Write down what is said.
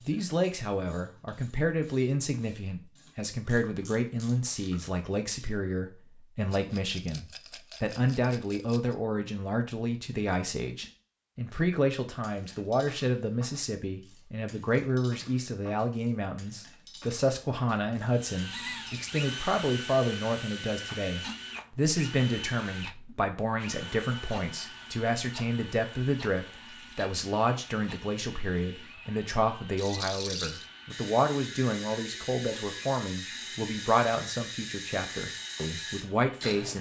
These lakes, however, are comparatively insignificant as compared with the great inland seas like Lake Superior and Lake Michigan, that undoubtedly owe their origin largely to the Ice Age. In pre-glacial times, the watershed of the Mississippi and of the great rivers east of the Allegheny Mountains, the Susquehanna and Hudson, extended probably farther north than it does today. This has been determined by borings at different points to ascertain the depth of the drift that was lodged during the glacial period in the trough of the Ohio River. What the water was doing while these coal beds were forming will be brought out in some future chapter. With Whiteface